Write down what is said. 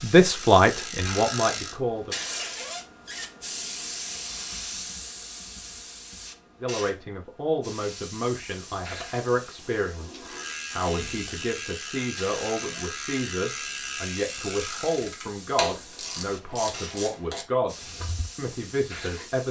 This flight, in what might be called an exhilarating of all the modes of motion I have ever experienced. How was he to give to Caesar all that was Caesar's, and yet to withhold from God no part of what was God's? Committee visitors ever